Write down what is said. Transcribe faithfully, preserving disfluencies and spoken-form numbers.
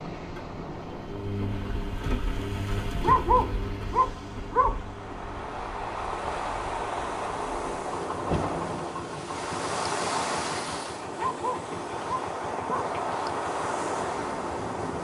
(no speech)